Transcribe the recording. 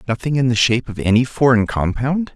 Nothing in the shape of any foreign compound?